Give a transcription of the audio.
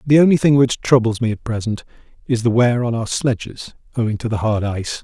The only thing which troubles me at present is the wear on our sledges, owing to the hard ice.